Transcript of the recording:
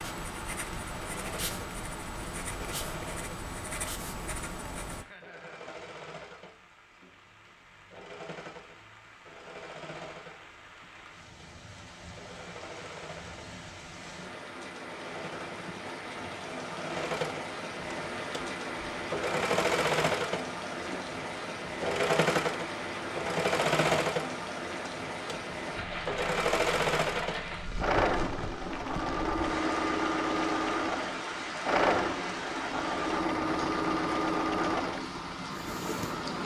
(no speech)